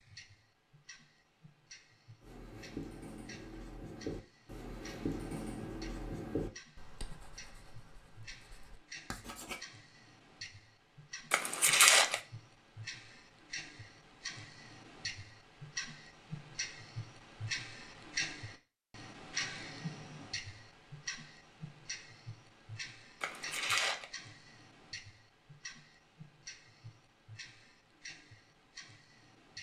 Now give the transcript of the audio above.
(no speech)